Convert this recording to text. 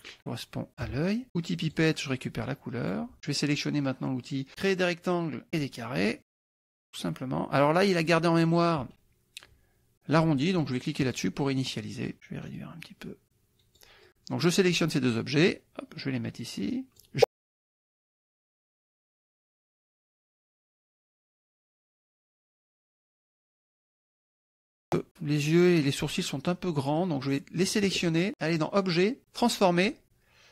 correspond à l'œil. Outil pipette, je récupère la couleur. Je vais sélectionner maintenant l'outil créer des rectangles et des carrés. Tout simplement. Alors là, il a gardé en mémoire l'arrondi, donc je vais cliquer là-dessus pour initialiser. Je vais réduire un petit peu. Donc je sélectionne ces deux objets. Hop, je vais les mettre ici. Les yeux et les sourcils sont un peu grands, donc je vais les sélectionner, aller dans Objet, Transformer,